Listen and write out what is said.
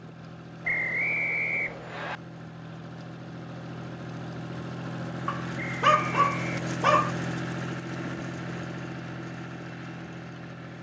(no speech)